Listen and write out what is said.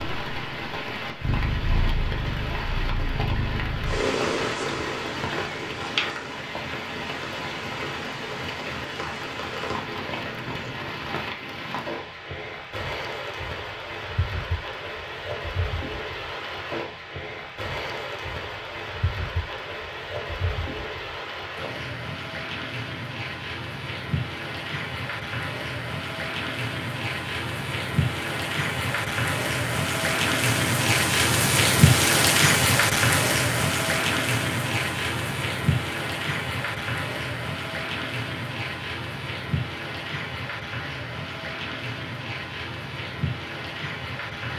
(no speech)